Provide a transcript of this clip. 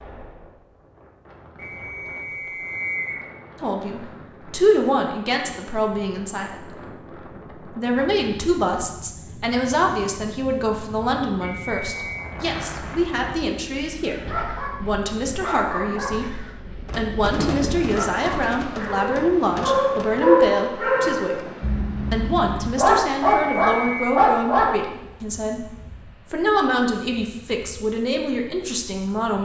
Told you. 2-1 against the pearl being inside it. There remained 2 busts, and it was obvious that he would go for the London one first. Yes, we have the entries here. 1 to Mr. Harker, you see, and 1 to Mr. Josiah Brown of Laburnum Lodge, Laburnum Vale, Chiswick, and 1 to Mr. Sandford of Lower Grove Road, Reading, he said. For no amount of 80 fix would enable your interesting monomania